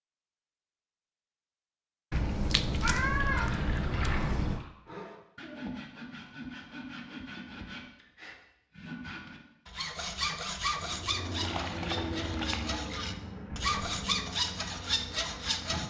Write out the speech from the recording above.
(no speech)